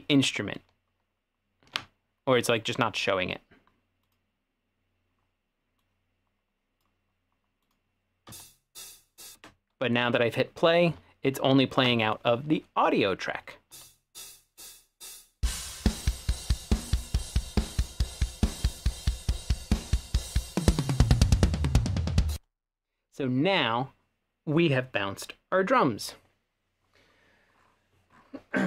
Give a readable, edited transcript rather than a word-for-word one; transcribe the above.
instrument. Or it's like just not showing it. But now that I've hit play, it's only playing out of the audio track. So now we have bounced our drums.